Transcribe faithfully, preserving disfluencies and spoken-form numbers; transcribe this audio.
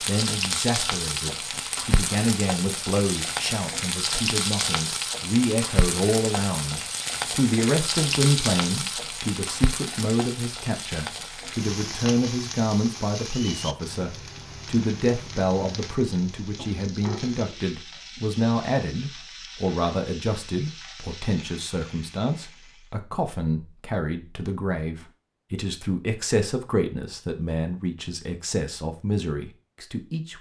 Then, exasperated, he began again with blows, shouts, and repeated knockings, re-echoed all around. To the arrest of Gwynplaine, to the secret mode of his capture, to the return of his garments by the police officer, to the death bell of the prison to which he had been conducted, was now added, or rather adjusted, portentous circumstance, a coffin carried to the grave. It is through excess of greatness that man reaches excess of misery. To each